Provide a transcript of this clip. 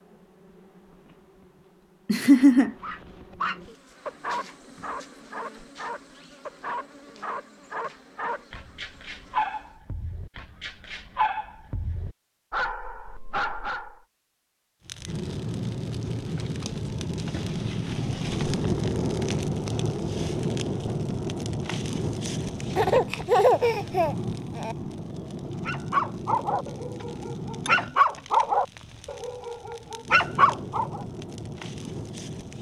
(no speech)